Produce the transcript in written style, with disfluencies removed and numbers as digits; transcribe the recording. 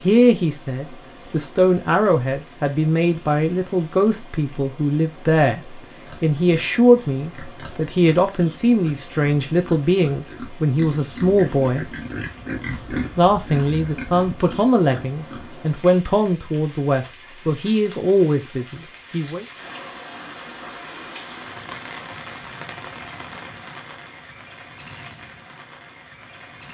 Here, he said, the stone arrowheads had been made by little ghost people who lived there, and he assured me that he had often seen these strange little beings when he was a small boy. Laughingly, the son put on the leggings and went on toward the west, for he is always busy. He waits.